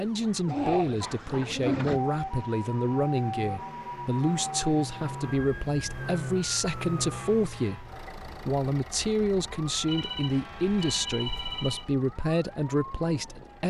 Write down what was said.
Engines and boilers depreciate more rapidly than the running gear. The loose tools have to be replaced every 2nd to 4th year, while the materials consumed in the industry must be repaired and replaced at